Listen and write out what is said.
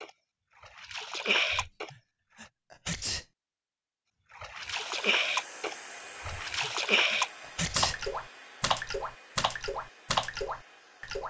(no speech)